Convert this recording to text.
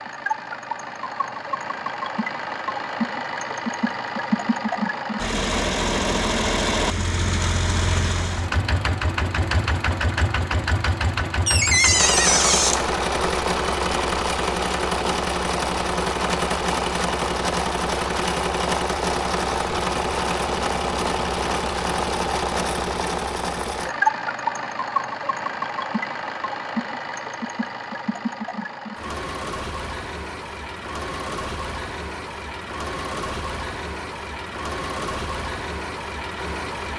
(no speech)